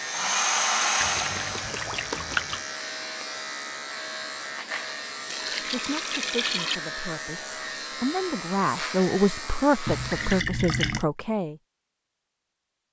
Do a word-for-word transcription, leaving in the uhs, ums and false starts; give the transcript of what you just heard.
The smoke sufficient for the purpose, and then the grass, though it was perfect for purposes of croquet.